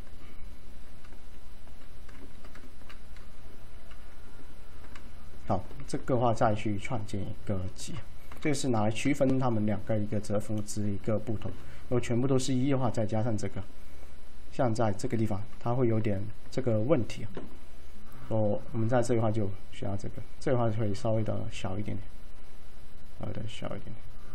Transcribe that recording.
好，这个话再去创建一个集，这个是拿来区分它们两个一个折缝值一个不同。如果全部都是1的话，再加上这个，像在这个地方它会有点这个问题啊。我们在这个话就需要这个的话会稍微的小一点点，稍微的小一点点。